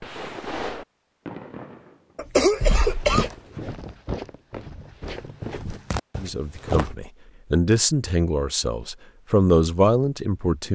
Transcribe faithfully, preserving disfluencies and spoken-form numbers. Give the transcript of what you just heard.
of the company and disentangle ourselves from those violent importunities